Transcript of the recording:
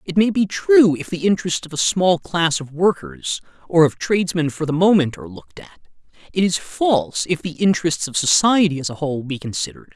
It may be true if the interests of a small class of workers or of tradesmen for the moment are looked at. It is false if the interests of society as a whole be considered.